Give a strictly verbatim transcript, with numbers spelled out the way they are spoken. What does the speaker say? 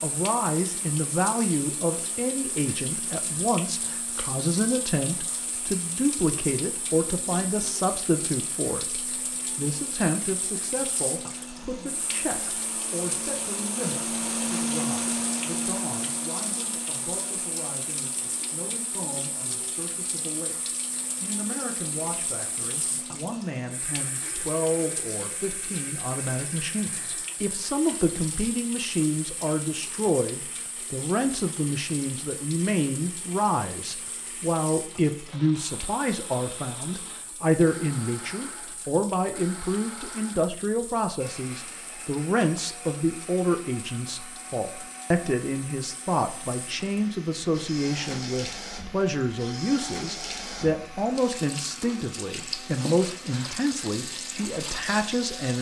A rise in the value of any agent at once causes an attempt to duplicate it or to find a substitute for it. This attempt, if successful, puts a check or sets a limit to the rise. The dawn rises above the horizon with the snowy foam on the surface of the lake. In an American watch factory, one man tends twelve or fifteen automatic machines. If some of the competing machines are destroyed, the rents of the machines that remain rise, while if new supplies are found, either in nature or by improved industrial processes, the rents of the older agents fall. Connected in his thought by chains of association with pleasures or uses that almost instinctively and most intensely he attaches and